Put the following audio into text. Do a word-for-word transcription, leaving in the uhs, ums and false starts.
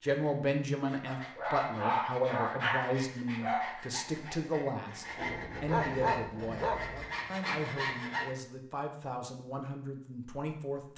General Benjamin F. Butler, however, advised me to stick to the last and be a good lawyer. I heard he was the five thousand one hundred twenty-fourth